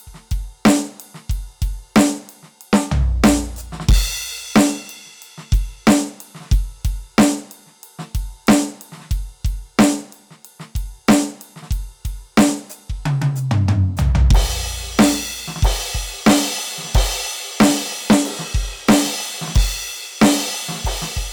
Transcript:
(no speech)